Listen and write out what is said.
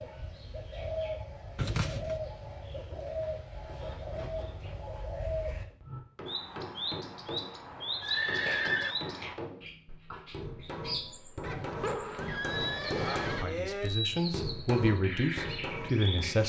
These positions will be reduced to the necessary